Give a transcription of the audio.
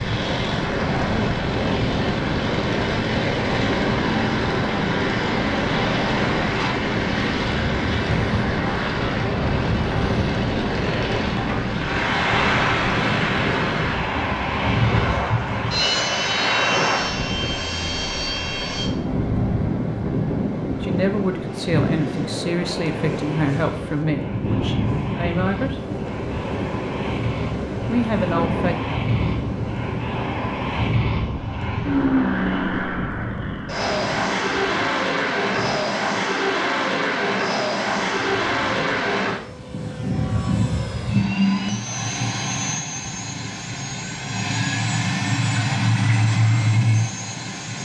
Never would conceal anything seriously affecting her health from me, would she? Eh, Margaret? We have an old